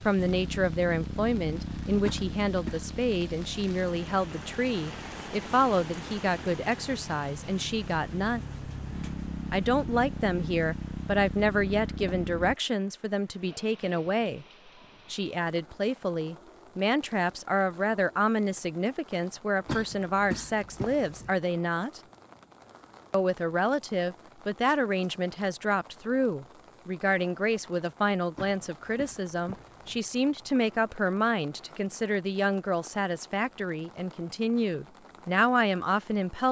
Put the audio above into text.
from the nature of their employment, in which he handled the spade and she merely held the tree, it followed that he got good exercise and she got none. I don't like them here, but I've never yet given directions for them to be taken away," she added playfully. "Man-traps are of rather ominous significance where a person of our sex lives, are they not?" "Go with a relative, but that arrangement has dropped through." Regarding Grace with a final glance of criticism, she seemed to make up her mind to consider the young girl satisfactory and continued, "Now I am often impelled